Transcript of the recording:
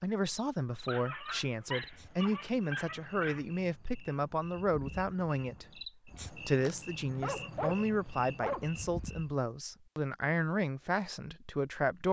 "I never saw them before," she answered, "and you came in such a hurry that you may have picked them up on the road without knowing it." To this the genius only replied by insults and blows. An iron ring fastened to a trap door